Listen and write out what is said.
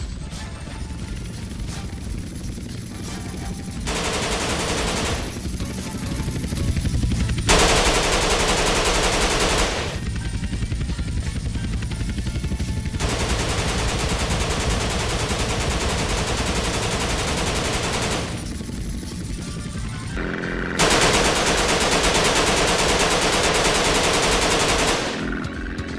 (no speech)